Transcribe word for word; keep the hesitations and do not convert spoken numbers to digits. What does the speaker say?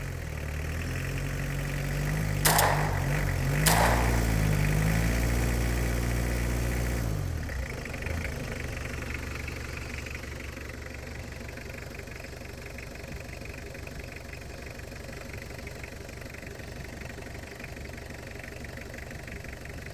(no speech)